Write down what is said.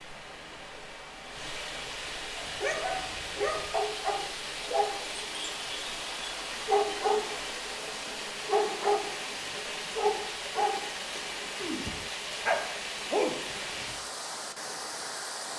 (no speech)